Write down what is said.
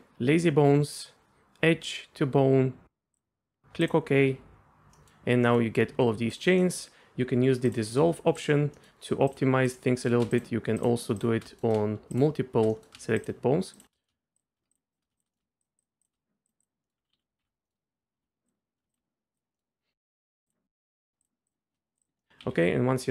lazy bones, edge to bone, click OK, and now you get all of these chains. You can use the dissolve option to optimize things a little bit. You can also do it on multiple selected bones. Okay, and once you